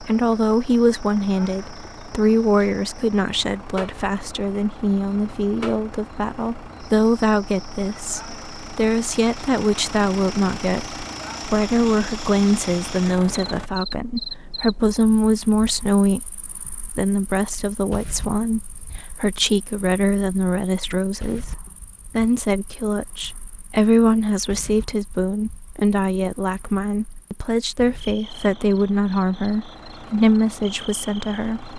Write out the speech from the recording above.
And although he was one-handed, 3 warriors could not shed blood faster than he on the field of battle. Though thou get this, there is yet that which thou wilt not get. Brighter were her glances than those of a falcon. Her bosom was more snowy than the breast of the white swan, her cheek redder than the reddest roses. Then said Kilhuch, "Everyone has received his boon, and I yet lack mine." They pledged their faith that they would not harm her, and a message was sent to her.